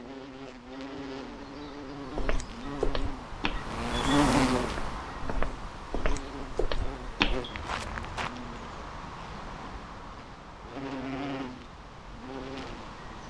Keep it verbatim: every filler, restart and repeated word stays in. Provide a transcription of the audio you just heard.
(no speech)